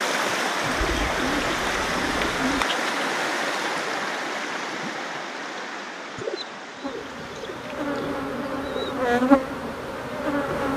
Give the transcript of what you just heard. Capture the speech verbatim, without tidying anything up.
(no speech)